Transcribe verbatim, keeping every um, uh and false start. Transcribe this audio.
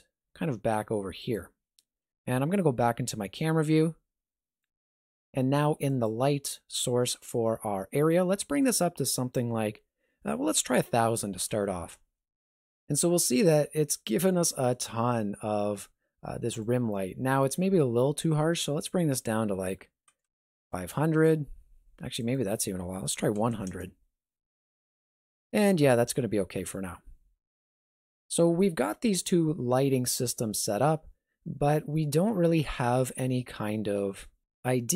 kind of back over here. And I'm going to go back into my camera view. And now in the light source for our area, let's bring this up to something like, uh, well, let's try a thousand to start off. And so we'll see that it's given us a ton of uh, this rim light. Now it's maybe a little too harsh, so let's bring this down to like five hundred. Actually, maybe that's even a lot. Let's try one hundred. And yeah, that's going to be okay for now. So we've got these two lighting systems set up, but we don't really have any kind of idea